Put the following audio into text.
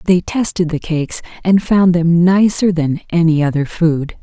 They tested the cakes and found them nicer than any other food.